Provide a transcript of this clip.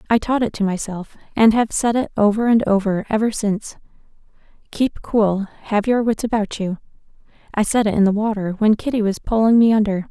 I taught it to myself, and have said it over and over ever since. Keep cool, have your wits about you. I said it in the water when Kitty was pulling me under.